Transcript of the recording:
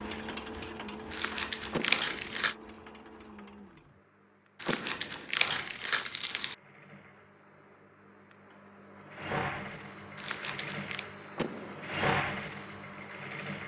(no speech)